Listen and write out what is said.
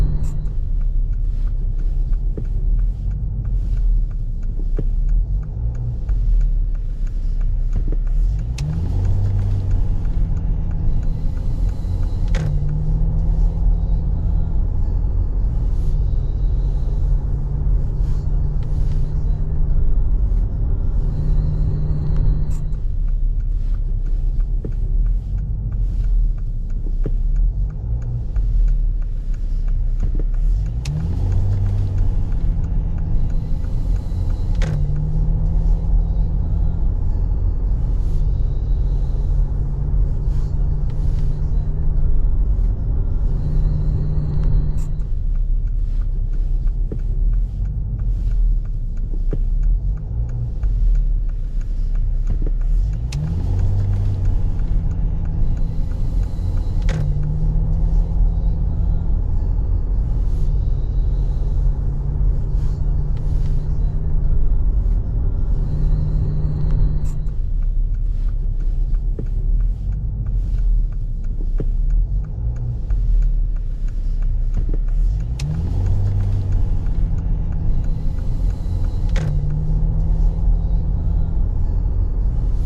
(no speech)